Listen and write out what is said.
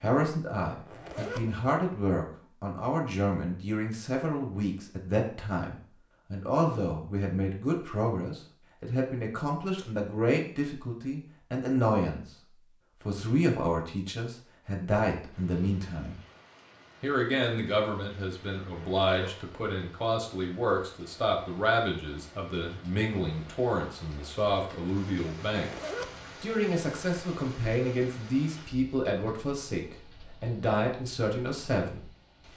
Harris and I had been hard at work on our German during several weeks at that time, and although we had made good progress, it had been accomplished under great difficulty and annoyance, for 3 of our teachers had died in the meantime. Here again the government has been obliged to put in costly works to stop the ravages of the mingling torrents in the soft alluvial bank. During a successful campaign against these people Edward fell sick, and died in 1307.